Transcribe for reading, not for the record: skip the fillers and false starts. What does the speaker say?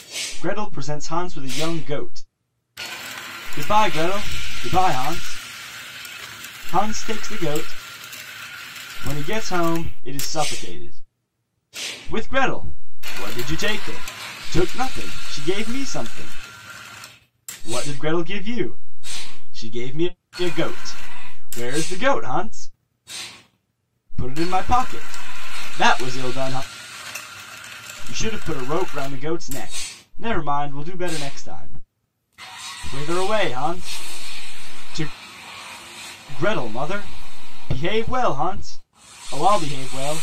Gretel presents Hans with a young goat. Goodbye, Gretel. Goodbye, Hans. Hans takes the goat. When he gets home, it is suffocated. With Gretel. What did you take it? Took nothing. She gave me something. What did Gretel give you? She gave me a goat. Where is the goat, Hans? Put it in my pocket. That was ill done, Hans. You should have put a rope round the goat's neck. Never mind, we'll do better next time. Whither away, Hans? To Gretel, mother. Behave well, Hans. Oh, I'll behave well.